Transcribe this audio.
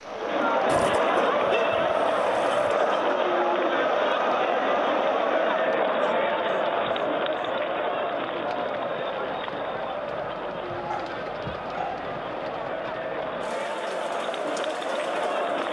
(no speech)